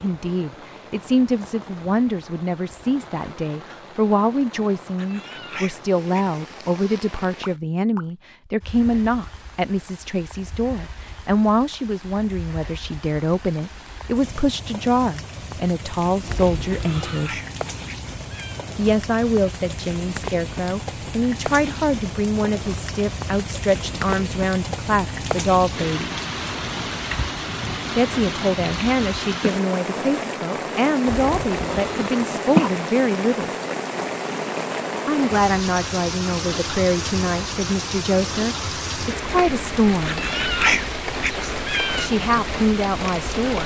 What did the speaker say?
Indeed, it seemed as if wonders would never cease that day, for while rejoicings were still loud over the departure of the enemy, there came a knock at Mrs. Tracy's door, and while she was wondering whether she dared open it, it was pushed ajar, and a tall soldier entered. "Yes, I will," said Jimmy Scarecrow, and he tried hard to bring one of his stiff, outstretched arms round to clasp the doll baby. Betsey had told Aunt Hannah she had given away the crazy quilt and the doll baby, but had been scolded very little. "I'm glad I'm not driving over the prairie tonight," said Mr. Joseph. "It's quite a storm." "She half cleaned out my store.